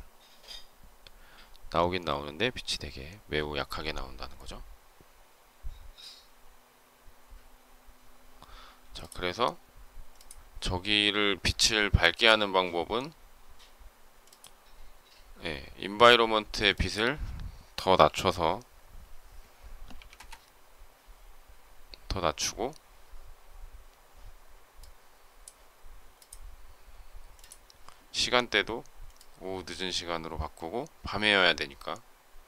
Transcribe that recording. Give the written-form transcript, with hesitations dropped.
나오긴 나오는데 빛이 되게 매우 약하게 나온다는 거죠. 자, 그래서 저기를 빛을 밝게 하는 방법은 인바이로먼트의 빛을 더 낮추고 시간대도 오후 늦은 시간으로 바꾸고 밤에여야 되니까